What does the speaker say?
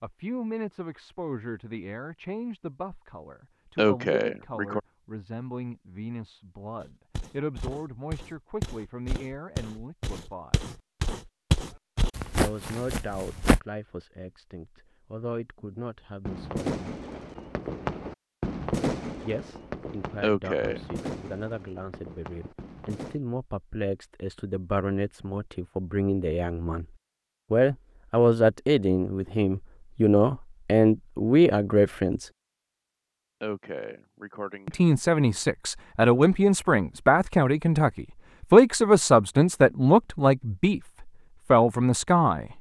A few minutes of exposure to the air changed the buff color to a liquid color resembling venous blood. It absorbed moisture quickly from the air and liquefied. There was no doubt that life was extinct, although it could not have been so. Yes, inquired Dr. Sweet with another glance at Beryl, and still more perplexed as to the baronet's motive for bringing the young man. Well, I was at Eden with him, you know, and we are great friends. Okay, recording. 1976, at Olympian Springs, Bath County, Kentucky. Flakes of a substance that looked like beef fell from the sky.